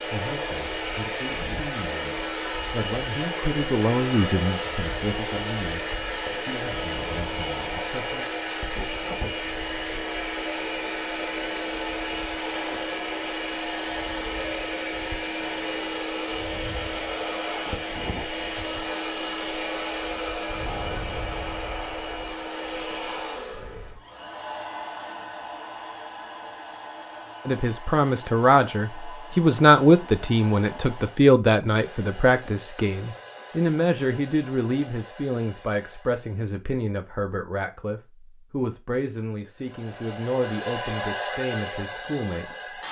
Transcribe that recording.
But when he quitted the lower regions for the surface of the earth, he had been welcomed with a couple. Of his promise to Roger, he was not with the team when it took the field that night for the practice game. In a measure, he did relieve his feelings by expressing his opinion of Herbert Ratcliffe, who was brazenly seeking to ignore the open disdain of his schoolmates.